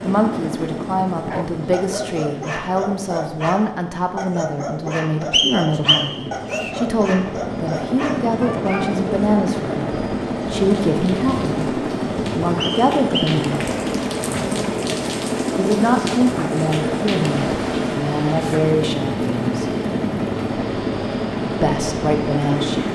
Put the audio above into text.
The monkeys were to climb up into the biggest tree and pile themselves one on top of another until they made a pyramid of Monkey. She told him that if he would gather the bunches of bananas for her, she would give him capital. The monkey gathered the bananas. He did not think that the man would fear him. The man had very sharp ears. Best ripe bananas she